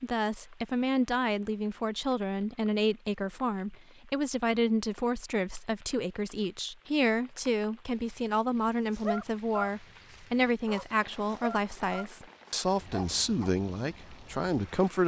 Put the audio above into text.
Thus, if a man died leaving 4 children and an 8-acre farm, it was divided into 4 strips of 2 acres each. Here, too, can be seen all the modern implements of war, and everything is actual or life-size. Soft and soothing like, trying to comfort